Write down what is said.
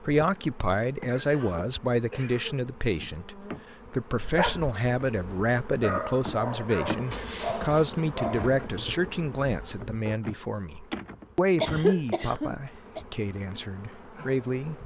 Preoccupied as I was by the condition of the patient, the professional habit of rapid and close observation caused me to direct a searching glance at the man before me. "Wait for me, Papa," Kate answered gravely.